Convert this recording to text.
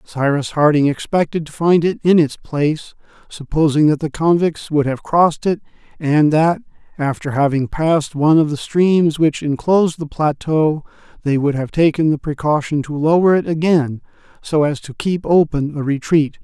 Cyrus Harding expected to find it in its place, supposing that the convicts would have crossed it, and that, after having passed one of the streams which enclosed the plateau, they would have taken the precaution to lower it again, so as to keep open a retreat